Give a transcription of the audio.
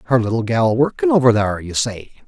Her little gal working over there, you say.